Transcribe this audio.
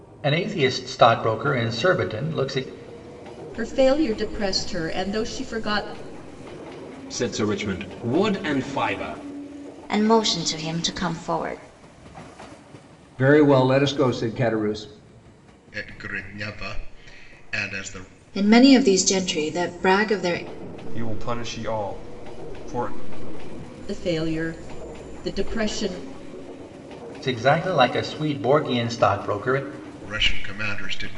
An atheist stockbroker in Surbiton looks at... Her failure depressed her, and though she forgot... said Sir Richmond, wood and fibre. And motioned to him to come forward. Very well, let us go, said Caderousse. And many of these gentry that brag of their... You will punish ye all, for... the failure, the depression... It's exactly like a Swedenborgian stockbroker. Russian commanders did